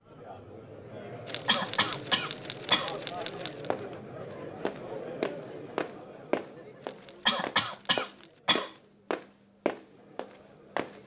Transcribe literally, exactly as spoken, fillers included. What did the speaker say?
(no speech)